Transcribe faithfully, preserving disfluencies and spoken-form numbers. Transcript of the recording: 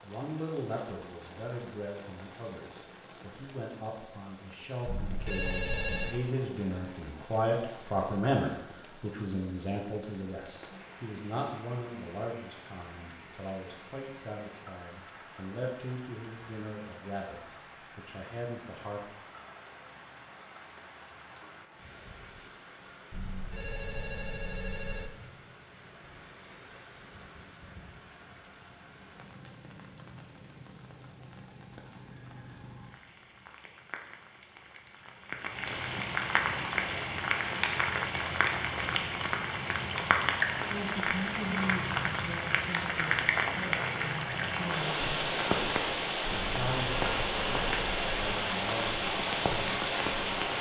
One little leopard was better bred than the others, so he went up on a shelf in the cage and ate his dinner in a quiet, proper manner, which was an example to the rest. He was not one of the largest kind, but I was quite satisfied, and left him to his dinner of rabbits, which I hadn't the heart Thank you, thank you very much. That that was that was uh, truly great. Time is, is, is like a molecule in chemistry.